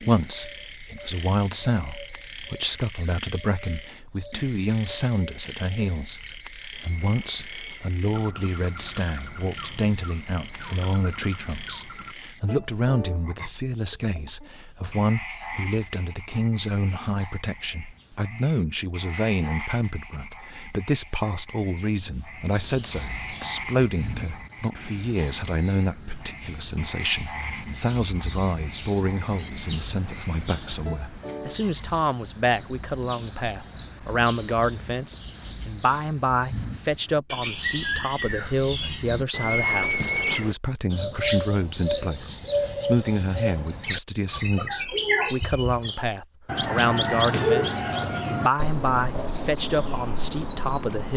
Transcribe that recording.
Once it was a wild sow, which scuttled out of the bracken with 2 young sounders at her heels. And once a lordly red stag walked daintily out from among the tree trunks, and looked around him with the fearless gaze of one who lived under the king's own high protection. I'd known she was a vain and pampered brat, but this passed all reason, and I said so, exploding at her. Not for years had I known that particular sensation. Thousands of eyes boring holes in the centre of my back somewhere. As soon as Tom was back, we cut along the path, around the garden fence, and by fetched up on the steep top of the hill the other side of the house. She was patting her cushioned robes into place, smoothing her hair with fastidious fingers. We cut along the path, around the garden fence, and by fetched up on the steep top of the hill